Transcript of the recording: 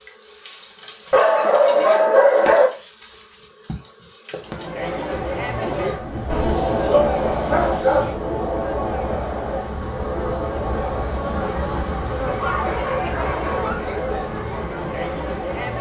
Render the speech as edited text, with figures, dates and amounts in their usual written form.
(no speech)